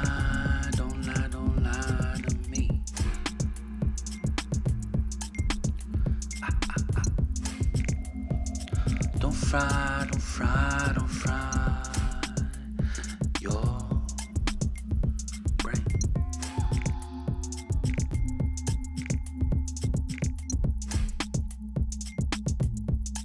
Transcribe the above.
Don't lie to me. Don't fry your brain.